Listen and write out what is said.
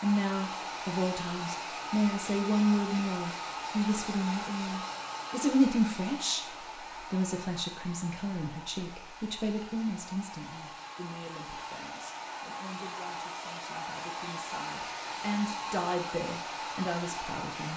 And now, of all times, may I say one word more?" he whispered in my ear. "Is there anything fresh?" There was a flash of crimson colour in her cheek, which faded almost instantly. "The Neolympic furnace, an angel granted sunshine to the king's side, and died there, and I was proud of him.